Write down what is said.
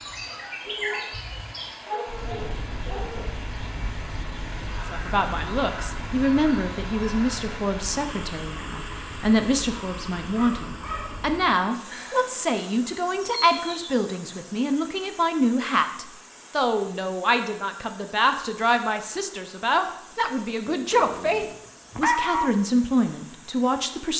I forgot my looks. He remembered that he was Mr. Forbes' secretary now, and that Mr. Forbes might want him. And now, what say you to going to Edgar's Buildings with me and looking at my new hat? Oh, no, I did not come to Bath to drive my sisters about. That would be a good joke, Faith. It was Catherine's employment to watch the proceedings